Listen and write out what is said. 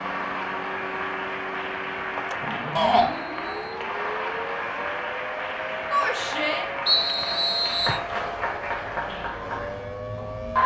Horseshit.